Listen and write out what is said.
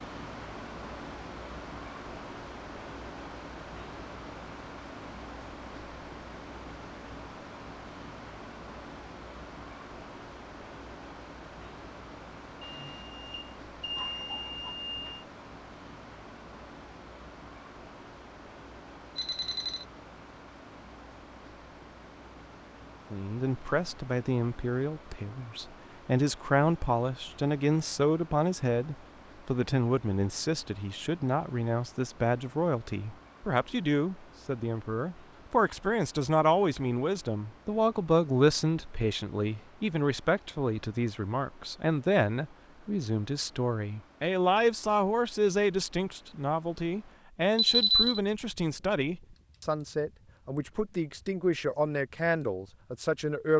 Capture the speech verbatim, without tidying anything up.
Cleaned and pressed by the imperial tailors, and his crown polished and again sewed upon his head, for the Tin Woodman insisted he should not renounce this badge of royalty. "Perhaps you do," said the emperor, "for experience does not always mean wisdom." The Woggle Bug listened patiently, even respectfully, to these remarks, and then resumed his story. "A live sawhorse is a distinct novelty, and should prove an interesting study." Sunset, and which put the extinguisher on their candles at such an early